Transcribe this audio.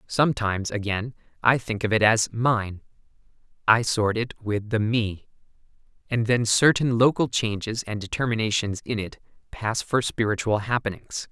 Sometimes, again, I think of it as mine. I sort it with the me. And then certain local changes and determinations in it pass for spiritual happenings.